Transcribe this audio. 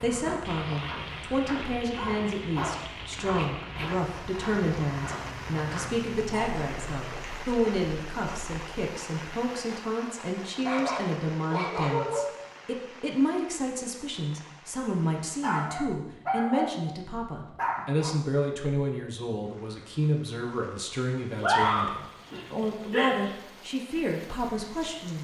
They sat upon him, 20 pairs of hands at least, strong, rough, determined hands, not to speak of the tag-rats, though, who went in with cuffs and kicks and pokes and taunts and cheers and a demonic dance. It might excite suspicions. Someone might see me, too, and mention it to Papa. Edison, barely 21 years old, was a keen observer of the stirring events around him. Or rather, she feared Papa's questioning.